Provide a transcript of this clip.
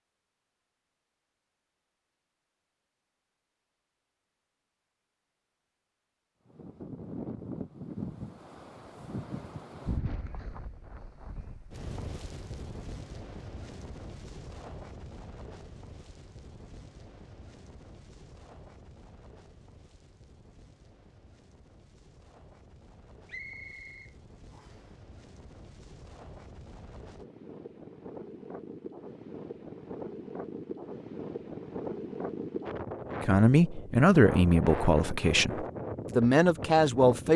Economy, and other amiable qualification. The men of Caswell